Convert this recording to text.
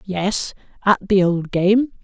Yes, at the old game.